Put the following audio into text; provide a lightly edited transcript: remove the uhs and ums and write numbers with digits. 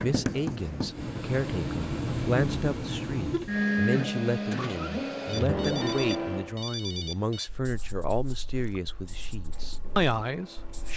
Miss Agan's caretaker glanced up the street, and then she let them in, and left them to wait in the drawing room amongst furniture all mysterious with sheets. My eyes